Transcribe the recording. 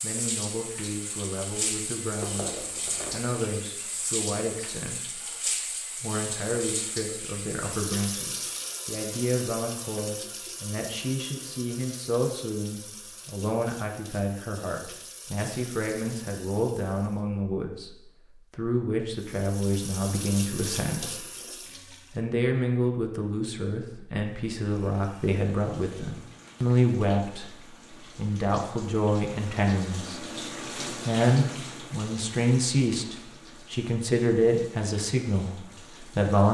Many noble trees were leveled with the ground, and others, to a wide extent, were entirely stripped of their upper branches. The idea of Valancourt, and that she should see him so soon, alone occupied her heart. Massy fragments had rolled down among the woods, through which the travelers now began to ascend, and there mingled with the loose earth and pieces of rock they had brought with them. Emily wept in doubtful joy and tenderness, and, when the strain ceased, she considered it as a signal that Valancourt